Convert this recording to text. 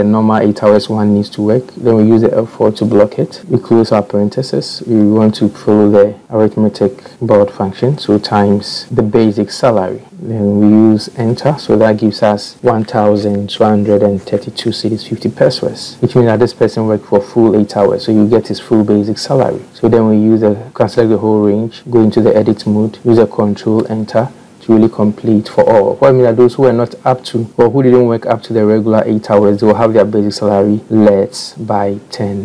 The normal 8 hours one needs to work. Then we use the L4 to block it. We close our parentheses. We want to follow the arithmetic board function, so times the basic salary. Then we use enter, so that gives us 1,232 cedis 50 pesos, which means that this person worked for full 8 hours, so you get his full basic select So then we use select the whole range, go into the edit mode, use a control enter to really complete for all. What I mean that those who are not up to, or who didn't work up to the regular 8 hours, they will have their basic salary less by 10